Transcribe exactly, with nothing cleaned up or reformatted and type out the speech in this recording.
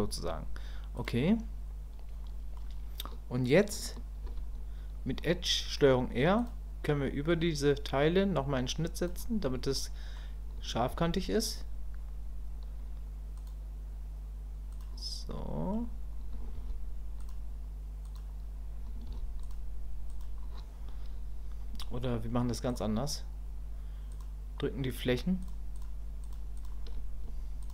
sozusagen. Okay. Und jetzt mit Edge Steuerung R können wir über diese Teile nochmal einen Schnitt setzen, damit es scharfkantig ist. So. Oder wir machen das ganz anders. Drücken die Flächen.